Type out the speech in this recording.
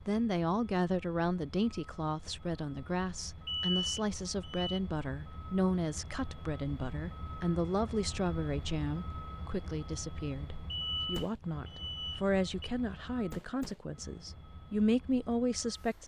Then they all gathered around the dainty cloth spread on the grass, and the slices of bread and butter, known as cut bread and butter, and the lovely strawberry jam, quickly disappeared. You ought not, for as you cannot hide the consequences, you make me always suspect